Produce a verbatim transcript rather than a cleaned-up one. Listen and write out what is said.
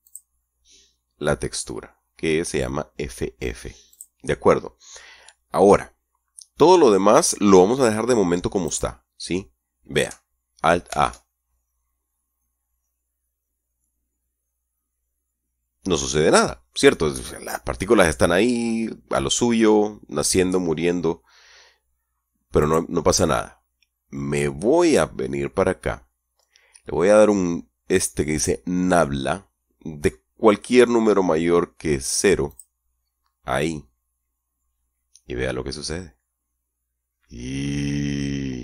la textura, que se llama F F. ¿De acuerdo? Ahora, todo lo demás lo vamos a dejar de momento como está, ¿sí? Vea, Alt A. No sucede nada, ¿cierto? Las partículas están ahí, a lo suyo, naciendo, muriendo, pero no, no pasa nada. Me voy a venir para acá. Le voy a dar un, este que dice Nabla, de cualquier número mayor que cero, ahí. Y vea lo que sucede. Y